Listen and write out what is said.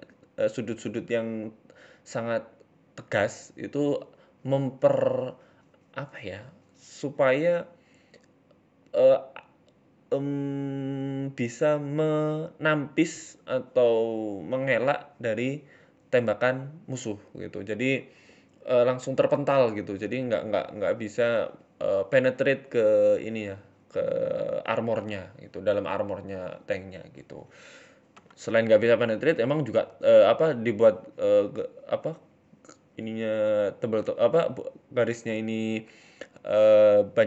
sudut-sudut yang sangat tegas itu supaya bisa menampis atau mengelak dari tembakan musuh gitu. Jadi langsung terpental gitu. Jadi nggak bisa penetrate ke ke armornya gitu, dalam armornya tanknya gitu. Selain nggak bisa penetrate, emang juga dibuat garisnya ini